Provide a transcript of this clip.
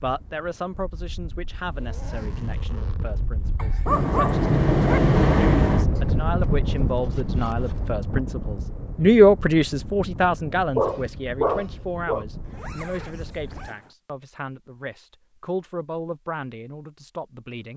But there are some propositions which have a necessary connection with first principles, such as a denial of which involves a denial of the first principles. New York produces 40,000 gallons of whiskey every 24 hours, and the most of it escapes attacks. Of his hand at the wrist, called for a bowl of brandy in order to stop the bleeding,